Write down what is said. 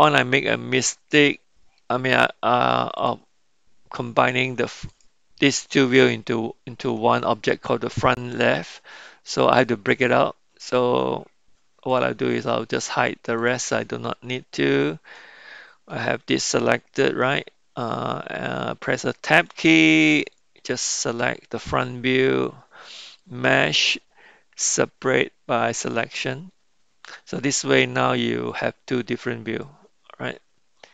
on I make a mistake, of combining these two wheels into one object called the front left. So I have to break it out. So what I'll do is I'll just hide the rest. I do not need to. I have this selected, right? Press a tab key, just select the front view, mesh, separate by selection. So this way now you have two different views, right?